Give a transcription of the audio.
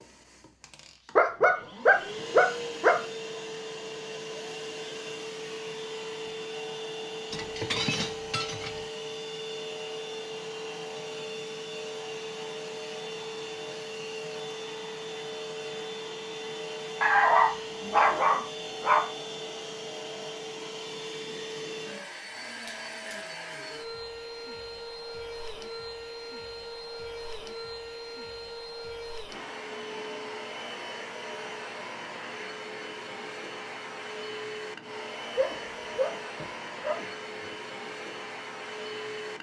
(no speech)